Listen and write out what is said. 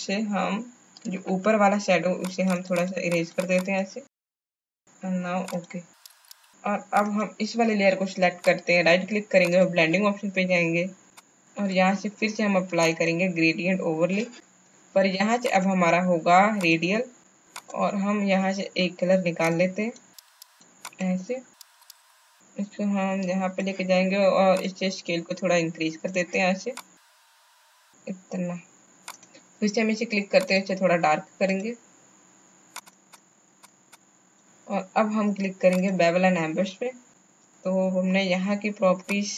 से हम जो ऊपर वाला शेडो उसे हम थोड़ा सा इरेज कर देते हैं ऐसे। Now okay. और अब हम इस वाले लेयर को सिलेक्ट करते हैं, राइट क्लिक करेंगे और ब्लेंडिंग ऑप्शन पे जाएंगे और यहाँ से फिर से हम अप्लाई करेंगे ग्रेडियंट ओवरले पर। यहाँ से अब हमारा होगा रेडियल और हम यहाँ से एक कलर निकाल लेते हैं ऐसे। इसको हम यहाँ पे लेके जाएंगे और इससे स्केल को थोड़ा इंक्रीज कर देते हैं ऐसे इतना। फिर से हम इसे क्लिक करते हैं, इसे थोड़ा डार्क करेंगे और अब हम क्लिक करेंगे बेवल एंड एम्बस पे। तो हमने यहाँ की प्रॉपर्टीज